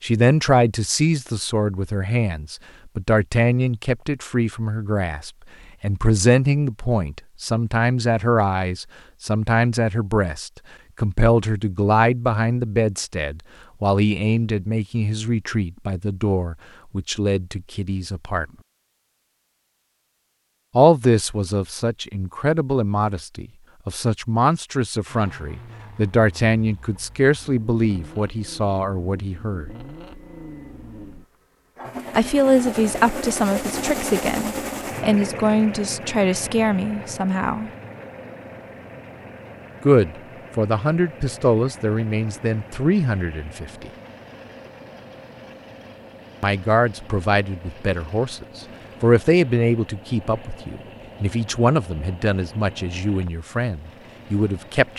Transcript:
She then tried to seize the sword with her hands, but D'Artagnan kept it free from her grasp, and presenting the point, sometimes at her eyes, sometimes at her breast, compelled her to glide behind the bedstead, while he aimed at making his retreat by the door which led to Kitty's apartment. All this was of such incredible immodesty, of such monstrous effrontery, that D'Artagnan could scarcely believe what he saw or what he heard. I feel as if he's up to some of his tricks again, and is going to try to scare me somehow. Good. For the 100 pistoles there remains then 350. My guards provided with better horses, for if they had been able to keep up with you, and if each one of them had done as much as you and your friend, you would have kept